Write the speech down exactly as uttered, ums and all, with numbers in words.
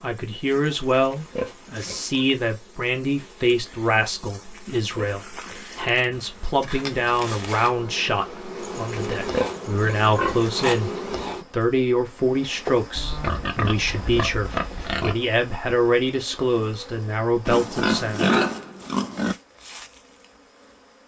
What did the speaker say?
I could hear as well as see that brandy-faced rascal, Israel, hands plumping down a round shot on the deck. We were now close in, thirty or forty strokes, and we should beach her, where the ebb had already disclosed a narrow belt of sand.